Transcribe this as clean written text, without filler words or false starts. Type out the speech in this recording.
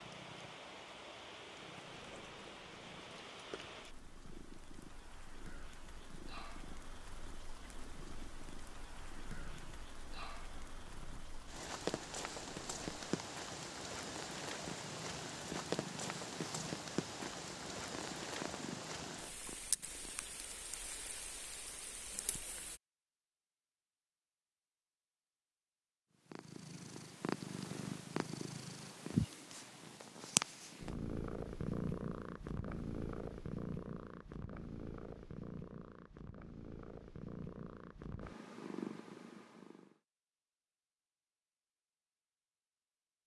(no speech)